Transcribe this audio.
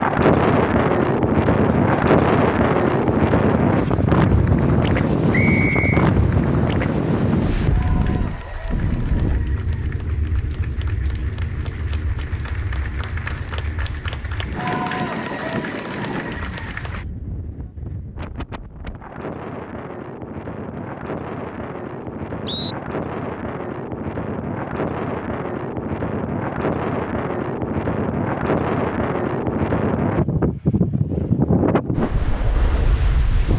(no speech)